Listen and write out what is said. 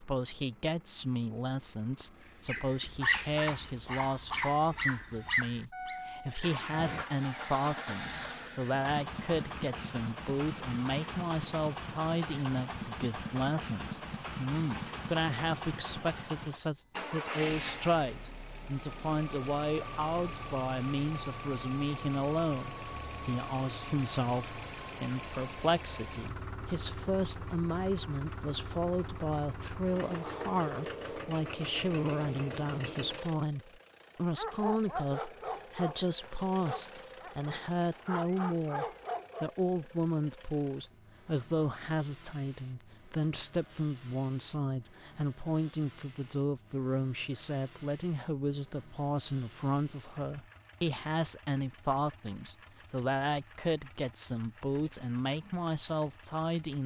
Suppose he gets me lessons. Suppose he shares his lost problems with me. If he has any problems, so that I could get some boots and make myself tidy enough to give lessons. Could I have expected to set it all straight, and to find a way out by means of Razumihin alone? He asked himself in perplexity. His first amazement was followed by a thrill of horror, like a shiver running down his spine. Raskolnikov had just passed and heard no more. The old woman paused, as though hesitating, then stepped on one side, and pointing to the door of the room, she said, letting her visitor pass in front of her, "He has any farthings, so that I could get some boots and make myself tidy